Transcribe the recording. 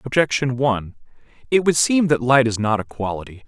Objection 1. It would seem that light is not a quality,